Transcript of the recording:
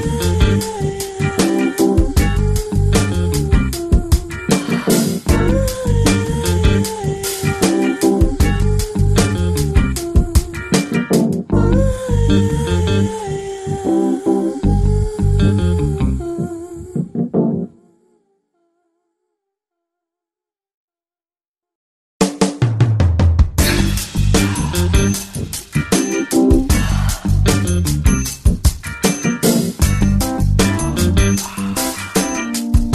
(no speech)